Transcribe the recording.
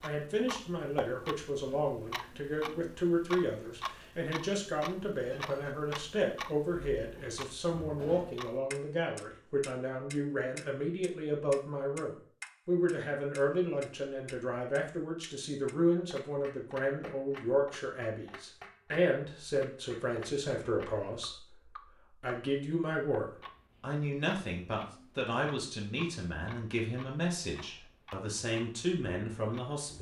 I had finished my letter, which was a long one, together with 2 or 3 others, and had just gotten to bed when I heard a step overhead as of someone walking along the gallery, which I now knew ran immediately above my room. We were to have an early luncheon and to drive afterwards to see the ruins of one of the grand old Yorkshire abbeys. "And," said Sir Francis after a pause, "I give you my word." I knew nothing but that I was to meet a man and give him a message. Are the same 2 men from the hospital.